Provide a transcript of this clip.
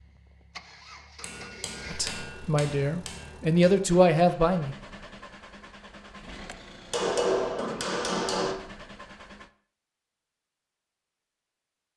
My dear. And the other two I have by me.